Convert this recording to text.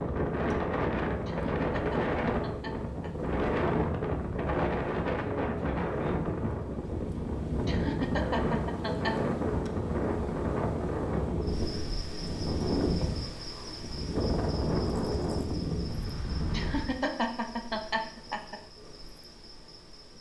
(no speech)